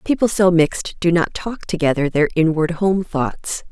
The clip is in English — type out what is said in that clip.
People so mixed do not talk together their inward home thoughts.